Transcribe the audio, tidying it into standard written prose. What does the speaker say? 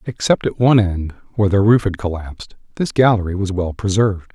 Except at one end, where the roof had collapsed, this gallery was well preserved.